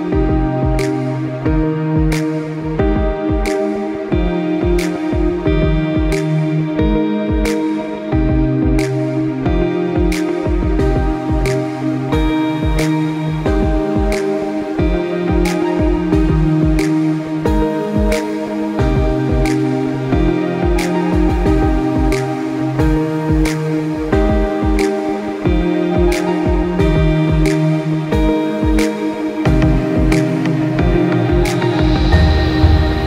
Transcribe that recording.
(no speech)